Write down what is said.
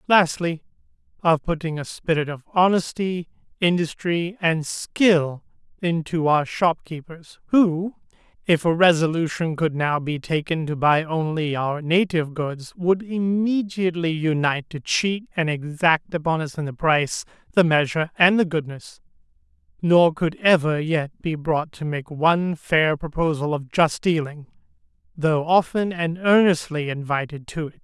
Lastly, of putting a spirit of honesty, industry, and skill into our shopkeepers, who, if a resolution could now be taken to buy only our native goods, would immediately unite to cheat and exact upon us in the price, the measure, and the goodness, nor could ever yet be brought to make one fair proposal of just dealing, though often and earnestly invited to it.